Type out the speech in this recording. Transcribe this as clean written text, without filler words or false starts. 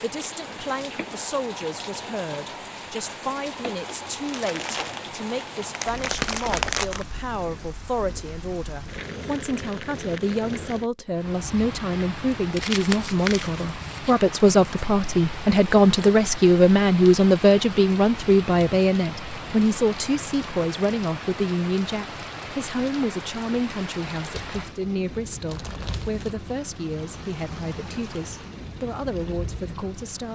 The distant clank of the soldiers was heard, just 5 minutes too late to make this vanished mob feel the power of authority and order. Once in Calcutta, the young subaltern lost no time in proving that he was not a mollycoddle. Roberts was of the party and had gone to the rescue of a man who was on the verge of being run through by a bayonet when he saw 2 sepoys running off with the Union Jack. His home was a charming country house at Clifton near Bristol, where for the first years he had private tutors. There were other rewards for the quarter-staff,